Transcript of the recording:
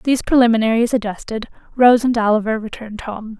These preliminaries adjusted, Rose and Oliver returned home.